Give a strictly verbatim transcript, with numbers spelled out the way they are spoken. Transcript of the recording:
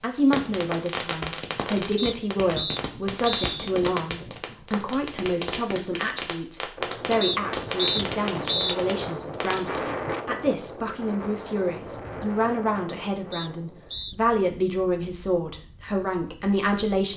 As you must know by this time, her dignity royal was subject to alarms, and quite her most troublesome attribute, very apt to receive damage in her relations with Brandon. At this, Buckingham grew furious, and ran around ahead of Brandon, valiantly drawing his sword, her rank, and the adulation